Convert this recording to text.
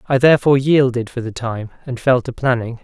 I therefore yielded for the time, and fell to planning,